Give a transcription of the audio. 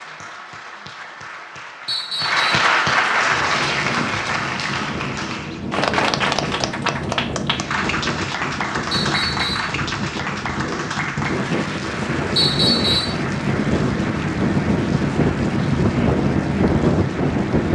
(no speech)